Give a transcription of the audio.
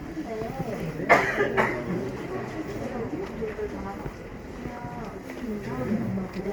(no speech)